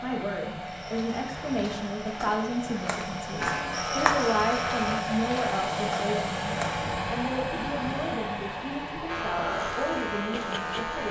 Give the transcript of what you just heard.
My word, there's an explanation with 1,000 significances. There's a life from nowhere else with great meaning. And if you ignore them, you just feed into yourself or the delusions of the